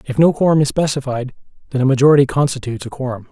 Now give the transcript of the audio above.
If no quorum is specified, then a majority constitutes a quorum.